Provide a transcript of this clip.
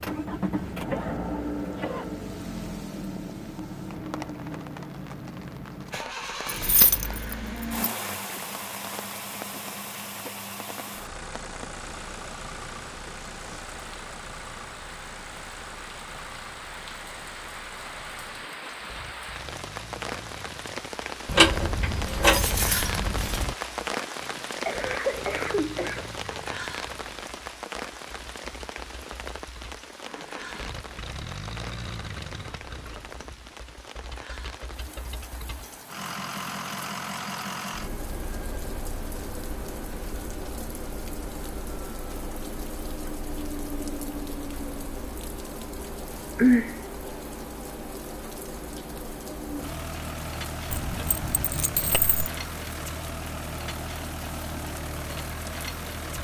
(no speech)